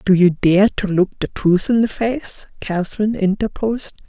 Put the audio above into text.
"Do you dare to look the truth in the face?" Catherine interposed.